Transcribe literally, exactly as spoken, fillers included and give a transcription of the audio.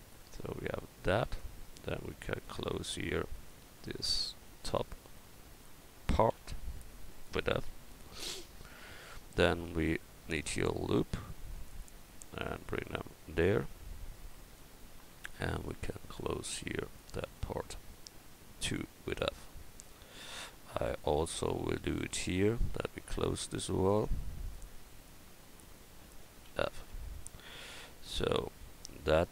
So we have that. Then we can close here this top part with that. Then we need your loop and bring them there, and we can close here that part too with F. I also will do it here, that we close this wall, F. So that